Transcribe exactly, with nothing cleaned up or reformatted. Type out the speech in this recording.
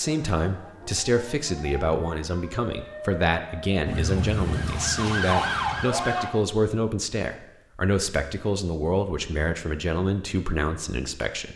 At the same time, to stare fixedly about one is unbecoming, for that, again, is ungentlemanly, seeing that no spectacle is worth an open stare. Are no spectacles in the world which merit from a gentleman too pronounced an inspection?